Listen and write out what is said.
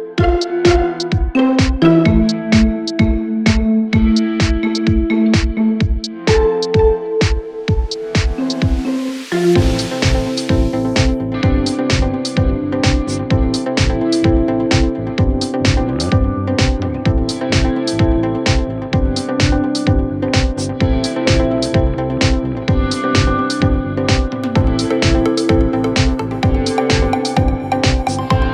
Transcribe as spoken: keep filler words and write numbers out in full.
(no speech)